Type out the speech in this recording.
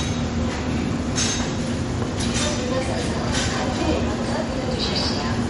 (no speech)